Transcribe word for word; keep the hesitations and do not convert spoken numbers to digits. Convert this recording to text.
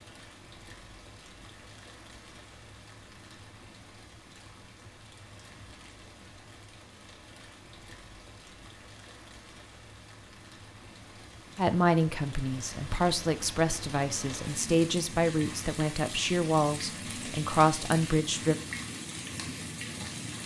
At mining companies and parcel express devices and stages by routes that went up sheer walls and crossed unbridged rivers.